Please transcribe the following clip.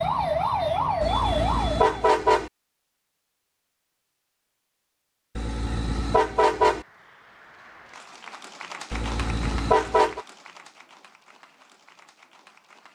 (no speech)